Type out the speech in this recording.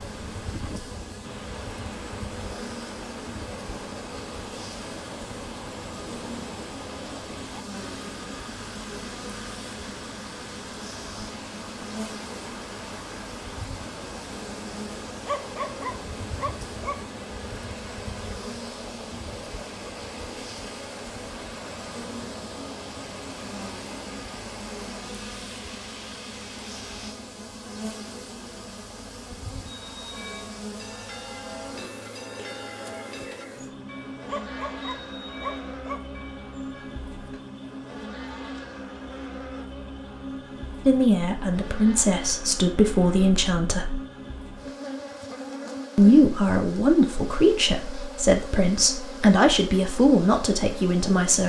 In the air, and the princess stood before the enchanter. "You are a wonderful creature," said the prince, "and I should be a fool not to take you into my service.